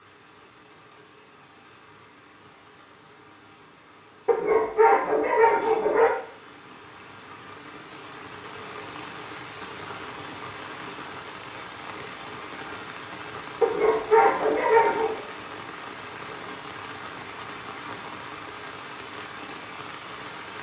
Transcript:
(no speech)